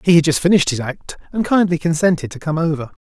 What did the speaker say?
He had just finished his act and kindly consented to come over.